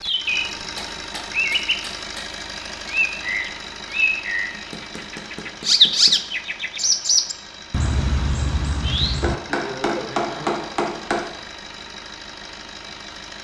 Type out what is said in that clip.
(no speech)